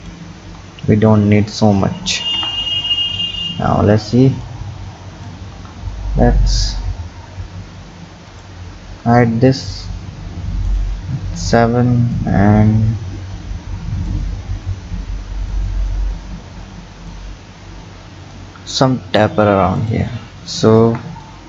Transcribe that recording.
We don't need so much. Now let's see. Let's hide this 7 and some taper around here. So